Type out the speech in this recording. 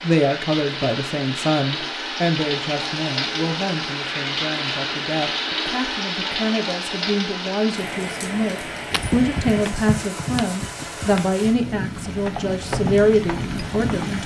They are colored by the same sun, and their just men will hunt in the same grounds after death. The captain of the Canadas had been the wiser to submit to entertain a passive friend than by any acts of ill-judged severity to be ordered.